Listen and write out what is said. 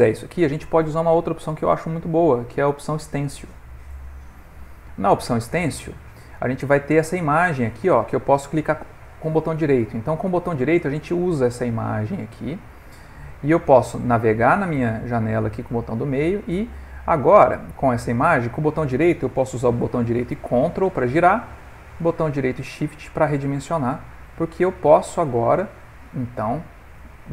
isso aqui, a gente pode usar uma outra opção que eu acho muito boa, que é a opção Stencil. Na opção Stencil, a gente vai ter essa imagem aqui, ó, que eu posso clicar com o botão direito. Então, com o botão direito, a gente usa essa imagem aqui e eu posso navegar na minha janela aqui com o botão do meio e agora, com essa imagem, com o botão direito, eu posso usar o botão direito e Ctrl para girar, botão direito e Shift para redimensionar, porque eu posso agora, então,